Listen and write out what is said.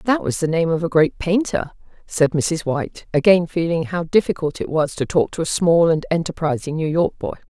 "That was the name of a great painter," said Mrs. White, again feeling how difficult it was to talk to a small and enterprising New York boy.